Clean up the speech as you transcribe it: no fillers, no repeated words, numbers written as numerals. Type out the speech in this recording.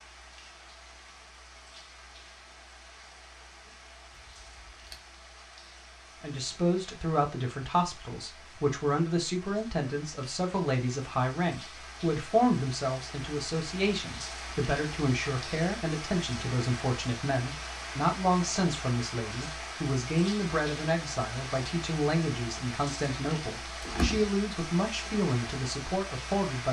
and disposed throughout the different hospitals, which were under the superintendence of several ladies of high rank, who had formed themselves into associations, the better to ensure care and attention to those unfortunate men. Not long since from this lady, who was gaining the bread of an exile by teaching languages in Constantinople, she alludes with much feeling to the support afforded by